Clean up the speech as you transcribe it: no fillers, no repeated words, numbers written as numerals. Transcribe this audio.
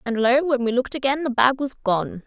And lo, when we looked again, the bag was gone.